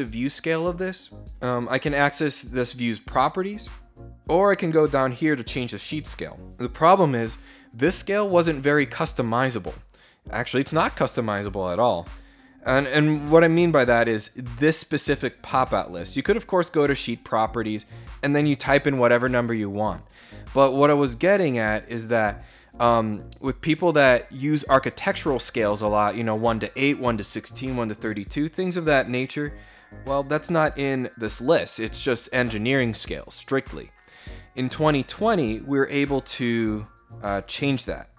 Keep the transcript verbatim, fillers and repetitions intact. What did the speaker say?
the view scale of this. Um, I can access this view's properties, or I can go down here to change the sheet scale. The problem is this scale wasn't very customizable. Actually, it's not customizable at all. And, and what I mean by that is this specific pop-out list. You could, of course, go to sheet properties and then you type in whatever number you want. But what I was getting at is that um, with people that use architectural scales a lot, you know, one to eight, one to sixteen, one to thirty-two, things of that nature, well, that's not in this list. It's just engineering scales, strictly. In twenty twenty, we were able to uh, change that.